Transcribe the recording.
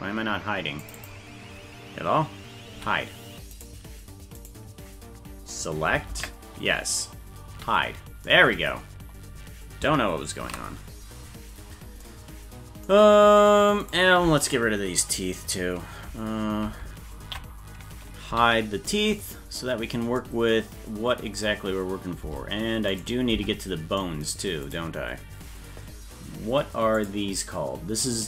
Why am I not hiding? Hello? Hide. Select? Yes. Hide. There we go. Don't know what was going on. And let's get rid of these teeth, too. Hide the teeth so that we can work with what exactly we're working for. And I do need to get to the bones, too, don't I? What are these called? This is